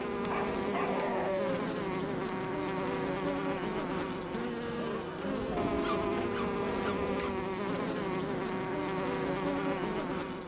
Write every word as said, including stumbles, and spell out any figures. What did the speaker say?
(no speech)